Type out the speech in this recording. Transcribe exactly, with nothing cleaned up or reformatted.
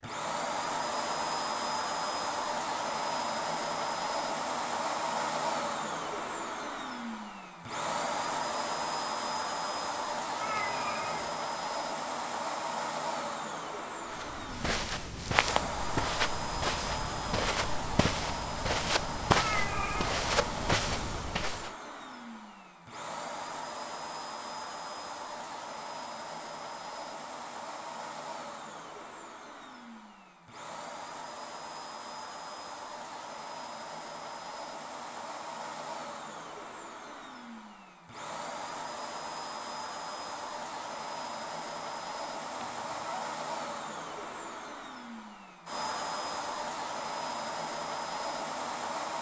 (no speech)